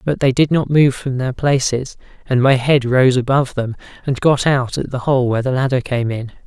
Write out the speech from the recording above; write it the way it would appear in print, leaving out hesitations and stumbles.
But they did not move from their places, and my head rose above them and got out at the hole where the ladder came in.